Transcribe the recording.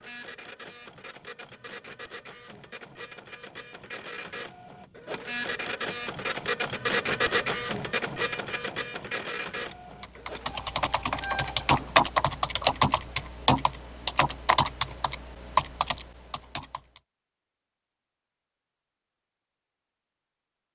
(no speech)